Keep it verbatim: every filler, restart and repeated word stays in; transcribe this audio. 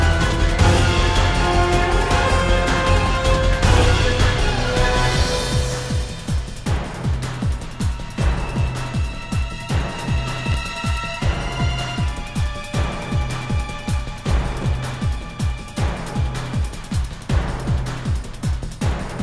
(no speech)